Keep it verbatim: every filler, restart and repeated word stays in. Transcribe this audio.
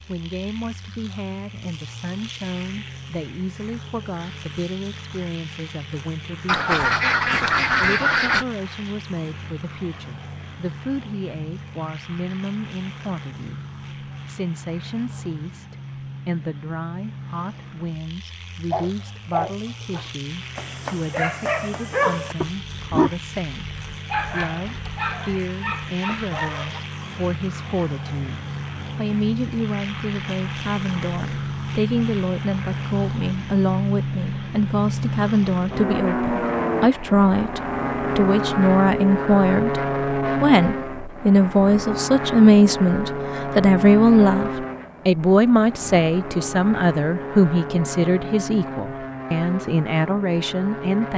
When game was to be had and the sun shone, they easily forgot the bitter experiences of the winter before. Little preparation was made for the future. The food he ate was minimum in quantity. Sensations ceased, and the dry, hot winds reduced bodily tissue to a desiccated something called a saint. Loved, feared, and reverenced for his fortitude. I immediately went to the brave cabin door, taking the lieutenant that called me along with me, and caused the cabin door to be opened. "I've tried," to which Nora inquired, "When?" in a voice of such amazement that everyone laughed. A boy might say to some other whom he considered his equal, and in adoration and